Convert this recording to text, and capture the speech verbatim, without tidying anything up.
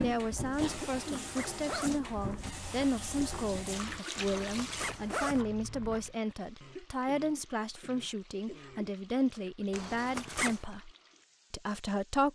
There were sounds first of footsteps in the hall, then of some scolding of William, and finally Mister Boyce entered, tired and splashed from shooting, and evidently in a bad temper. After her talk